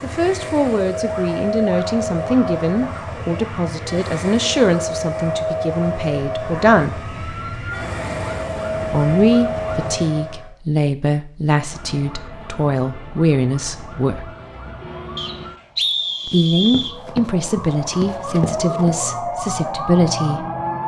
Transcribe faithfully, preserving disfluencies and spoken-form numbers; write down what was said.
The first four words agree in denoting something given or deposited as an assurance of something to be given, paid, or done. Ennui, fatigue, labor, lassitude, toil, weariness, work. Feeling, impressibility, sensitiveness, susceptibility.